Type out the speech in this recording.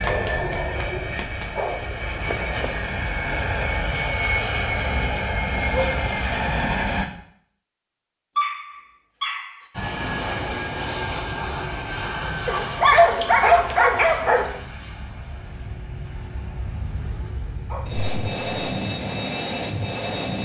(no speech)